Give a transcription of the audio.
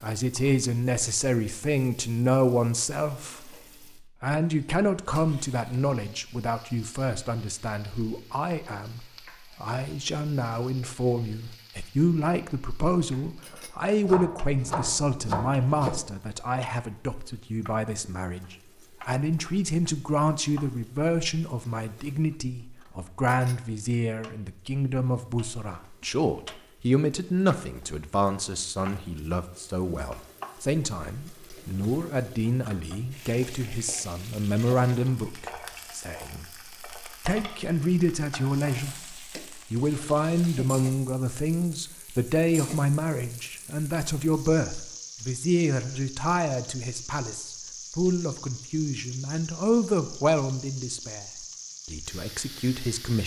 as it is a necessary thing to know oneself. And you cannot come to that knowledge without you first understand who I am. I shall now inform you. If you like the proposal, I will acquaint the Sultan, my master, that I have adopted you by this marriage, and entreat him to grant you the reversion of my dignity of Grand Vizier in the kingdom of Bussorah. In short, he omitted nothing to advance a son he loved so well. Same time, Nur ad-Din Ali gave to his son a memorandum book, saying, "Take and read it at your leisure. You will find, among other things, the day of my marriage and that of your birth." Vizier retired to his palace, full of confusion and overwhelmed in despair, to execute his commission.